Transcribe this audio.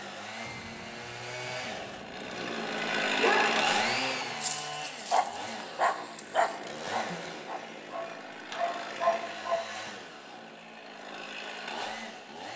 (no speech)